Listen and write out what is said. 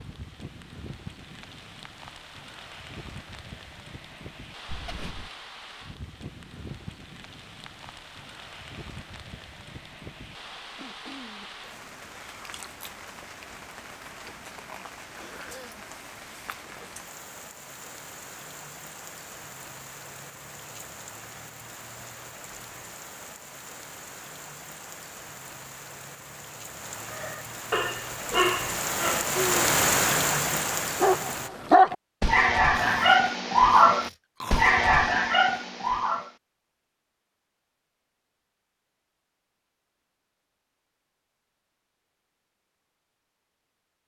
(no speech)